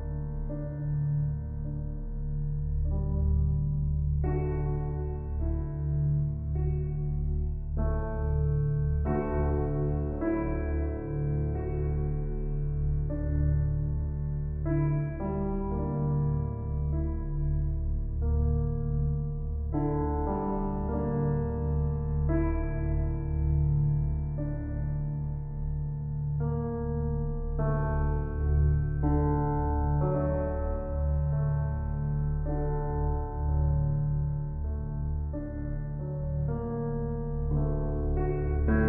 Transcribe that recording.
(no speech)